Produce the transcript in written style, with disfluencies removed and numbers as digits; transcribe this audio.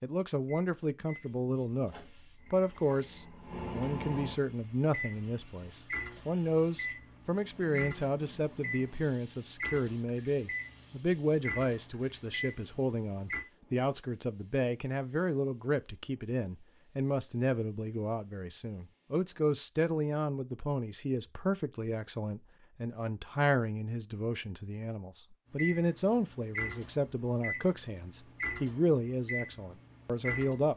It looks a wonderfully comfortable little nook. But of course, one can be certain of nothing in this place. One knows from experience how deceptive the appearance of security may be. The big wedge of ice to which the ship is holding on the outskirts of the bay can have very little grip to keep it in, and must inevitably go out very soon. Oates goes steadily on with the ponies. He is perfectly excellent and untiring in his devotion to the animals. But even its own flavor is acceptable in our cook's hands. He really is excellent. Oars are heeled up.